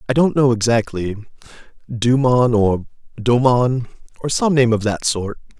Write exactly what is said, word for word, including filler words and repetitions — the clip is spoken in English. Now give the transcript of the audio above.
I don't know exactly. Dumon or Domon, or some name of that sort.